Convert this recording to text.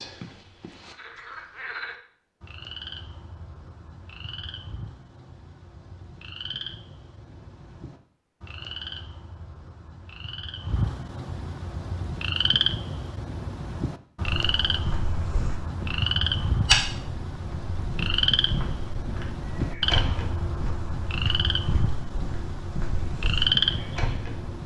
(no speech)